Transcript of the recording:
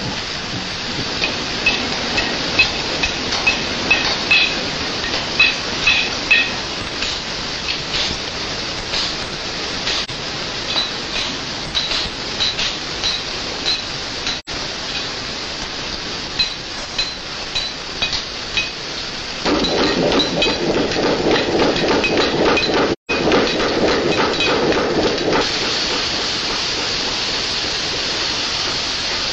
(no speech)